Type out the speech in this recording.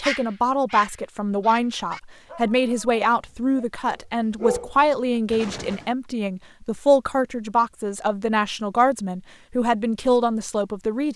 taken a bottle basket from the wine shop, had made his way out through the cut, and was quietly engaged in emptying the full cartridge boxes of the National Guardsmen who had been killed on the slope of the Reedy.